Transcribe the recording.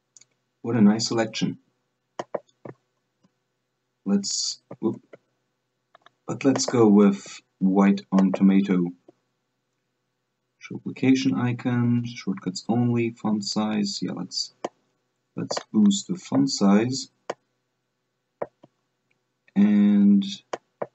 What a nice selection. Let's go with white on tomato. Show application icon, shortcuts only, font size. Yeah, let's boost the font size. And